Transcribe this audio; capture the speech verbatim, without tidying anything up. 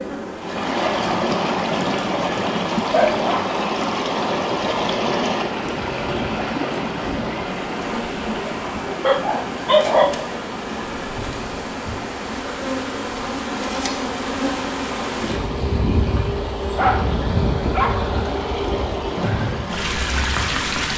(no speech)